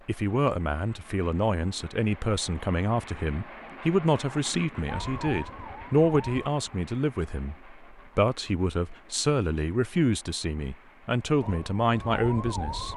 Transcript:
If he were a man to feel annoyance at any person coming after him, he would not have received me as he did, nor would he ask me to live with him. But he would have surlily refused to see me, and told me to mind my own business.